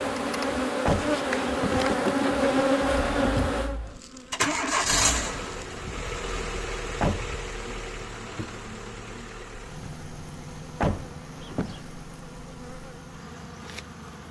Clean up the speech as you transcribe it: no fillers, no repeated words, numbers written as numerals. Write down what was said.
(no speech)